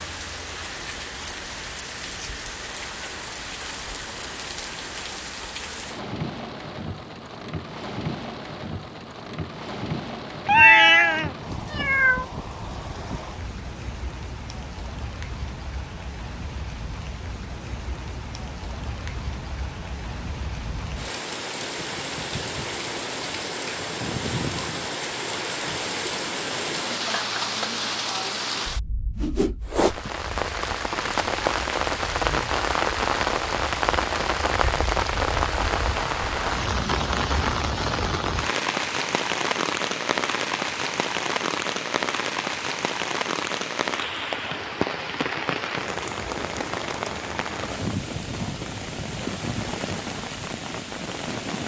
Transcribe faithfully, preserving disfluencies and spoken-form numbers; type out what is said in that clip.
(no speech)